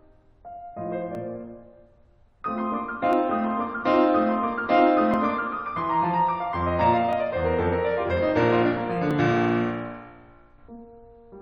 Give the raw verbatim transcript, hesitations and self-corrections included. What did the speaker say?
(no speech)